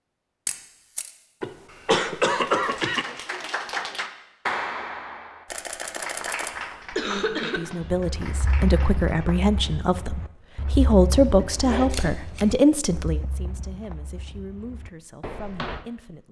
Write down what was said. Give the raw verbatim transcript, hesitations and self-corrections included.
These nobilities and a quicker apprehension of them. He holds her books to help her, and instantly it seems to him as if she removed herself from him infinitely.